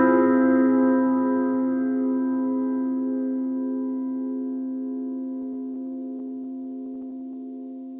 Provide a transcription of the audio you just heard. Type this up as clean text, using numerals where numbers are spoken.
(no speech)